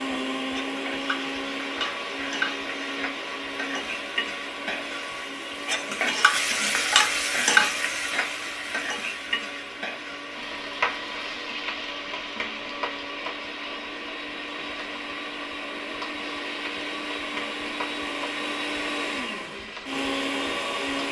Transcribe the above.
(no speech)